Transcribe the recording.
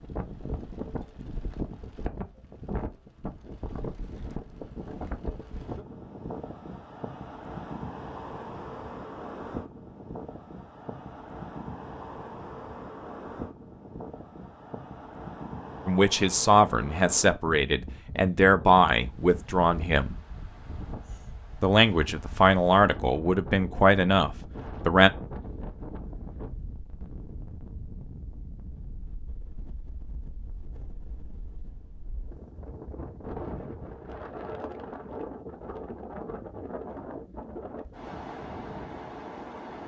from which his sovereign hath separated, and thereby withdrawn him. The language of the final article would have been quite enough. The